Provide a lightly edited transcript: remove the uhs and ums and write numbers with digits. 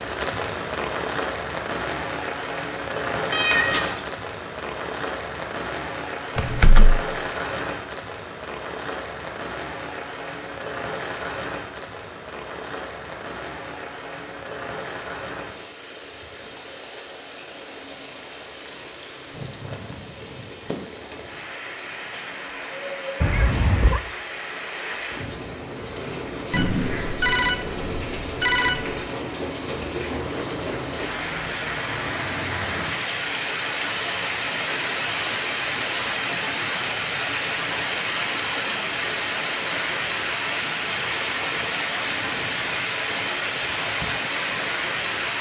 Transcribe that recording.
(no speech)